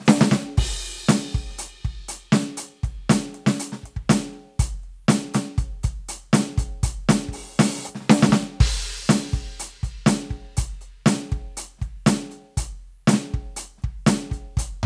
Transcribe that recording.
(no speech)